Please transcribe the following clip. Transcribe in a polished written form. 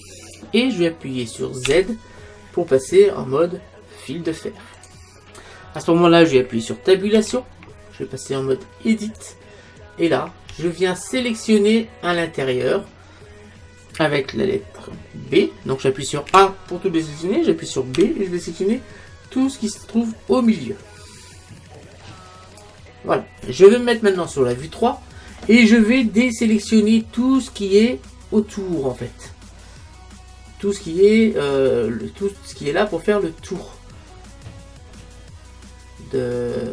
Et je vais appuyer sur Z pour passer en mode fil de fer. À ce moment-là, je vais appuyer sur tabulation. Je vais passer en mode Edit. Et là, je viens sélectionner à l'intérieur avec la lettre B. Donc j'appuie sur A pour tout sélectionner. J'appuie sur B et je vais sélectionner tout ce qui se trouve au milieu. Voilà. Je vais me mettre maintenant sur la vue 3. Et je vais désélectionner tout ce qui est autour en fait. Tout ce qui est là pour faire le tour de